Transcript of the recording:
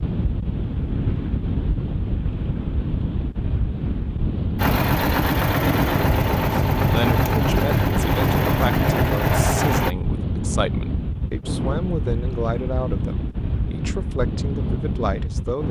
Then the jet began to crack together, sizzling with excitement. They swam within and glided out of them, each reflecting the vivid light as though